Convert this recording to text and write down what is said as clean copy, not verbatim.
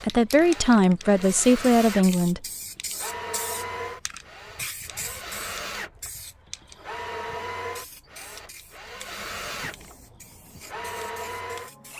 At that very time, Fred was safely out of England.